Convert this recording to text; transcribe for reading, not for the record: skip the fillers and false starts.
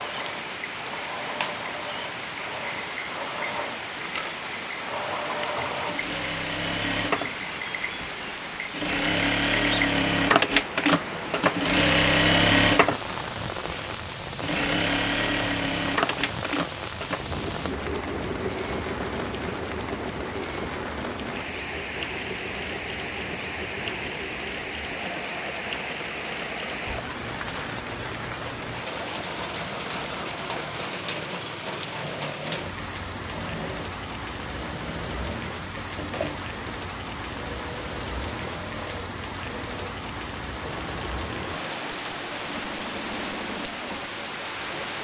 (no speech)